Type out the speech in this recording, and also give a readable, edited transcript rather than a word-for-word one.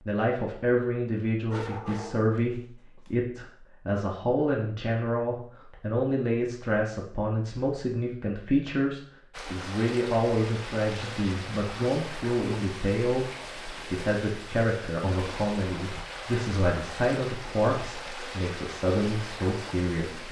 the life of every individual in this survey, it as a whole and in general, and only lays stress upon its most significant features, is really always a tragedy, but gone through in detail, it has the character of a comedy. This is why the sight of the corpse makes it suddenly so serious.